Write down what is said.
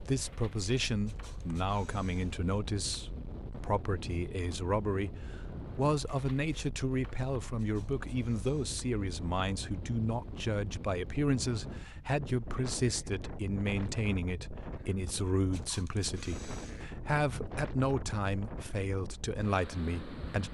This proposition, now coming into notice, property is robbery, was of a nature to repel from your book even those serious minds who do not judge by appearances, had you persisted in maintaining it in its rude simplicity, have at no time failed to enlighten me